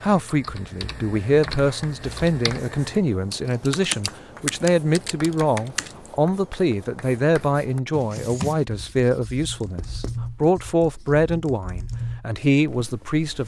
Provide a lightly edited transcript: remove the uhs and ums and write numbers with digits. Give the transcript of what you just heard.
How frequently do we hear persons defending a continuance in a position which they admit to be wrong on the plea that they thereby enjoy a wider sphere of usefulness, brought forth bread and wine, and he was the priest of